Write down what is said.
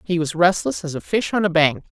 He was restless as a fish on a bank.